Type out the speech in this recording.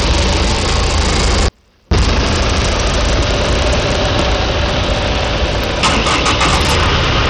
(no speech)